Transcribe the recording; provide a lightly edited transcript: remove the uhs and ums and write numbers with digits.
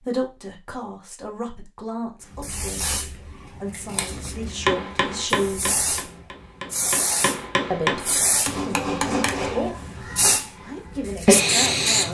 The doctor cast a rapid glance upwards and silently shrugged his shoulders. A bit. Oh, I'm giving it a try now.